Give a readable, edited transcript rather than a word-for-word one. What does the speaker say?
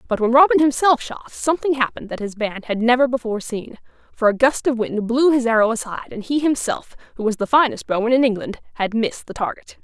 But when Robin himself shot, something happened that his band had never before seen. For a gust of wind blew his arrow aside, and he himself, who was the finest bowman in England, had missed the target.